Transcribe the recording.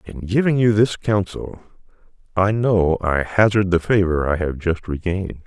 In giving you this counsel, I know I hazard the favor I have just regained.